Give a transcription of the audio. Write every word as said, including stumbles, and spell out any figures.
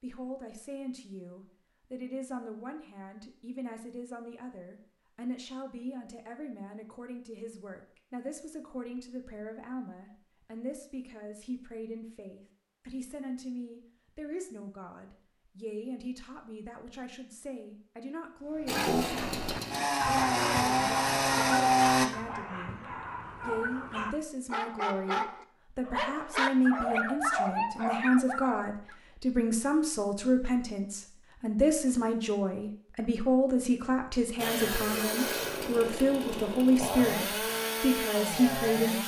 Behold, I say unto you, that it is on the one hand, even as it is on the other, and it shall be unto every man according to his work. Now this was according to the prayer of Alma, and this because he prayed in faith. But he said unto me, There is no God. Yea, and he taught me that which I should say. I do not glory in myself. Yea, and this is my glory, that perhaps I may be an instrument in the hands of God, to bring some soul to repentance. And this is my joy. And behold, as he clapped his hands upon them, they were filled with the Holy Spirit, because he prayed in